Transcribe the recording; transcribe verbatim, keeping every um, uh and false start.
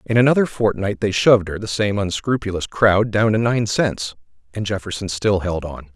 In another fortnight, they shoved her, the same unscrupulous crowd, down to nine cents, and Jefferson still held on.